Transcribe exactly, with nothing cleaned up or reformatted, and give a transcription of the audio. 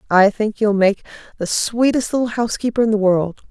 I think you'll make the sweetest little housekeeper in the world.